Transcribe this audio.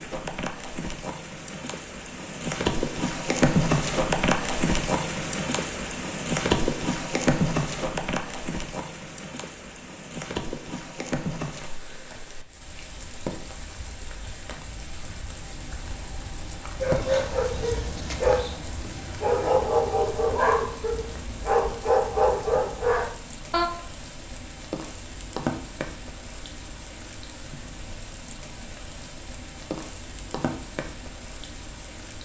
(no speech)